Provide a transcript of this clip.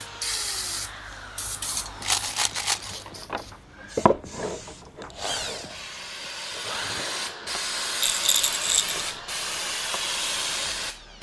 (no speech)